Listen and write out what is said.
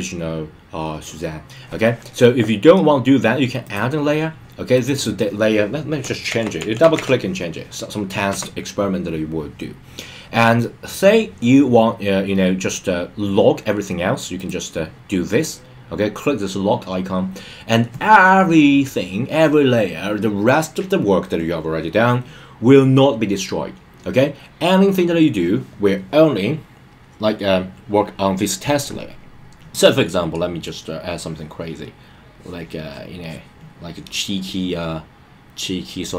Suzanne. Okay, so if you don't want to do that, you can add a layer. Okay, this is the layer. Let me just change it. You double click and change it. Some test experiment that you would do. And say you want, just log everything else. You can just do this. Okay, click this log icon, and everything, every layer, the rest of the work that you have already done will not be destroyed. Okay, anything that you do will only work on this test layer. So for example, let me just add something crazy, like a cheeky sort